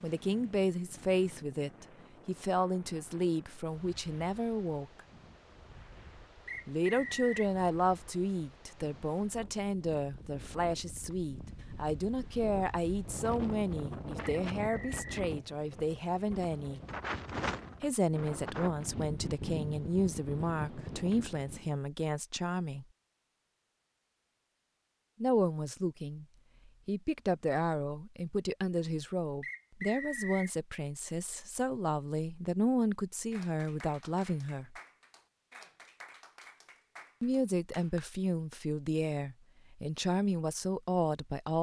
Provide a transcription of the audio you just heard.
When the king bathed his face with it, he fell into a sleep from which he never awoke. Little children I love to eat, their bones are tender, their flesh is sweet. I do not care, I eat so many, if their hair be straight or if they haven't any. His enemies at once went to the king and used the remark to influence him against Charming. No one was looking. He picked up the arrow and put it under his robe. There was once a princess so lovely that no one could see her without loving her. Music and perfume filled the air, and Charming was so awed by all